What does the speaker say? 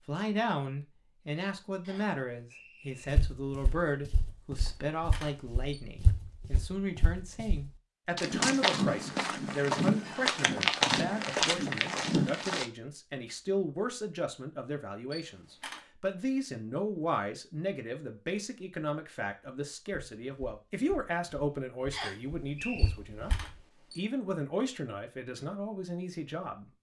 "Fly down and ask what the matter is," he said to the little bird, who sped off like lightning, and soon returned saying, "At the time of a crisis, there is unquestionably a bad apportionment of productive agents and a still worse adjustment of their valuations. But these in no wise negative the basic economic fact of the scarcity of wealth. If you were asked to open an oyster, you would need tools, would you not? Even with an oyster knife, it is not always an easy job.